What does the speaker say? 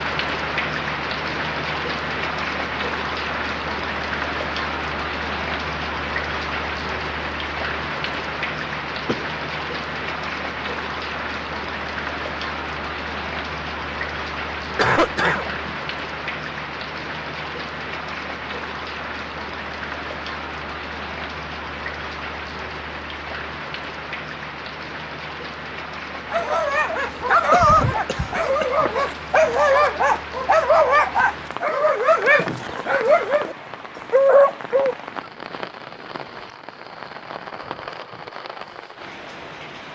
(no speech)